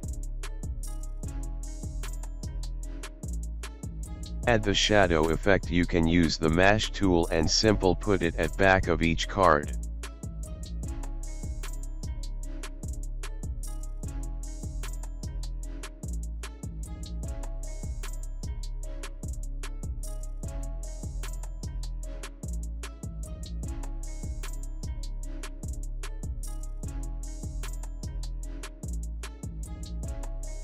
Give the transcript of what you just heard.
Add the shadow effect. You can use the mesh tool and simple put it at back of each card.